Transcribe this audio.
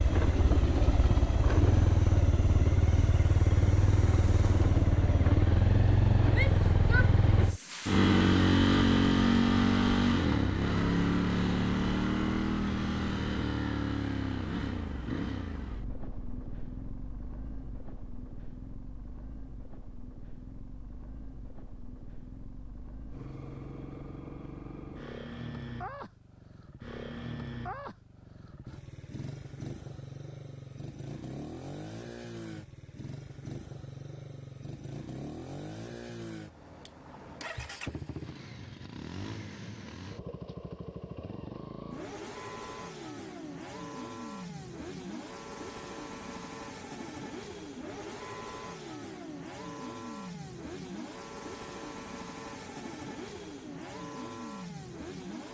(no speech)